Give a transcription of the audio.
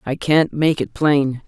I can't make it plain.